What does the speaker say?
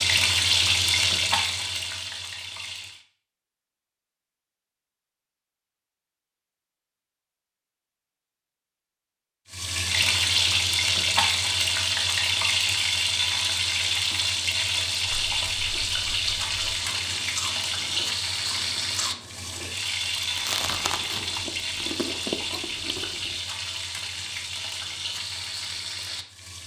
(no speech)